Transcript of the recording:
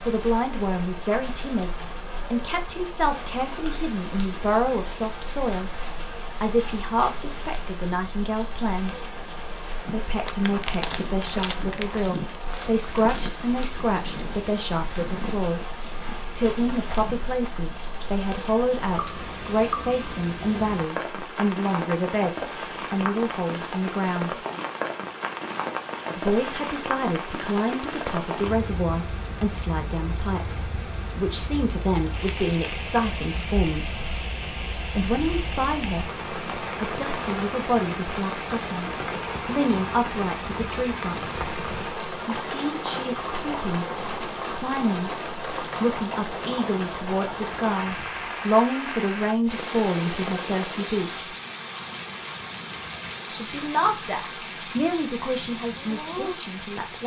for the Blindworm was very timid, and kept himself carefully hidden in his burrow of soft soil, as if he half suspected the Nightingale's plans. They pecked and they pecked with their sharp little bills, they scratched and they scratched with their sharp little claws, till in the proper places they had hollowed out great basins and valleys, and long river beds, and little holes in the ground. The boys had decided to climb to the top of the reservoir and slide down the pipes, which seemed to them would be an exciting performance. And when he espied her, a dusty little body with black stockings, clinging upright to the tree trunk, he sees that she is creeping, climbing, looking up eagerly toward the sky, longing for the rain to fall into her thirsty boots. Should be laughed at, merely because she has the misfortune to lack